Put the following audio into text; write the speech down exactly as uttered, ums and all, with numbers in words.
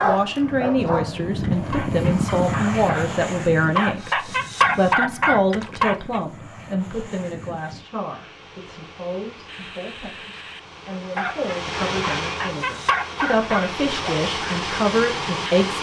Wash and drain the oysters and put them in salt and water that will bear an egg. Let them scald till plump and put them in a glass jar with some cloves and whole peppers, and when cold, cover them with vinegar. Put it up on a fish dish and cover it with egg